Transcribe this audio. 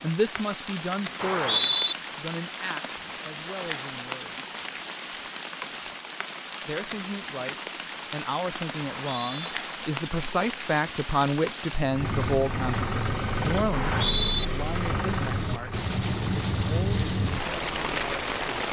And this must be done thoroughly, done in acts as well as in words. Their thinking it right, and our thinking it wrong, is the precise fact upon which depends the whole controversy. Morally, lying within that part is the whole essential reality of truth.